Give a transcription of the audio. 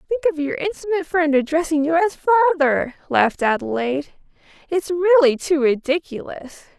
Think of your intimate friend addressing you as father, laughed Adelaide. It's really too ridiculous.